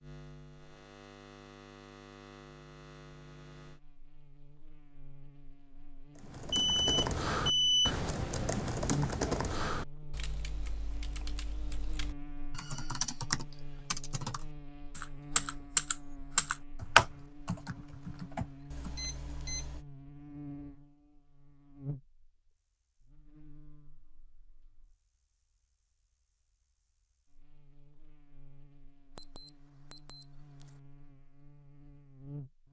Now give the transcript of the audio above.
(no speech)